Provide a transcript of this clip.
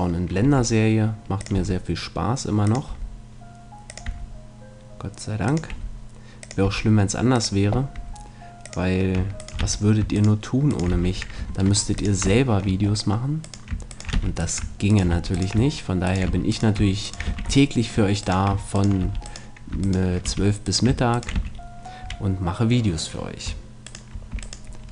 Eine Blender-Serie macht mir sehr viel Spaß immer noch. Gott sei Dank. Wäre auch schlimm, wenn es anders wäre. Weil, was würdet ihr nur tun ohne mich? Dann müsstet ihr selber Videos machen. Und das ginge natürlich nicht. Von daher bin ich natürlich täglich für euch da von 12 bis Mittag und mache Videos für euch.